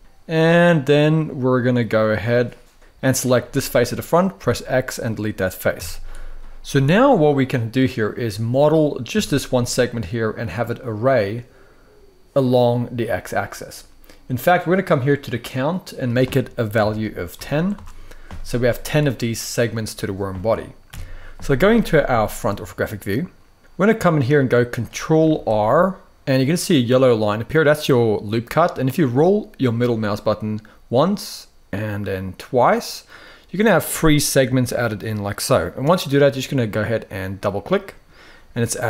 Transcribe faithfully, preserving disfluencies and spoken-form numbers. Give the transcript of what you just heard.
And then we're gonna go ahead and select this face at the front, press X and delete that face. So now what we can do here is model just this one segment here and have it array along the X-axis. In fact, we're gonna come here to the count and make it a value of ten. So we have ten of these segments to the worm body. So going to our front orthographic view, we're gonna come in here and go Control R, and you're gonna see a yellow line appear. That's your loop cut. And if you roll your middle mouse button once and then twice, you're gonna have three segments added in like so. And once you do that, you're just gonna go ahead and double click, and it's